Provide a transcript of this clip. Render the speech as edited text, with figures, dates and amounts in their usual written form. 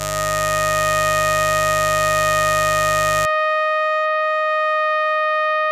(no speech)